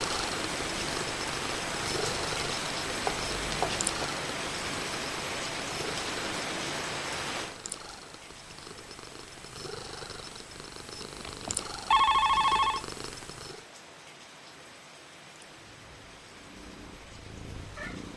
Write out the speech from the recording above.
(no speech)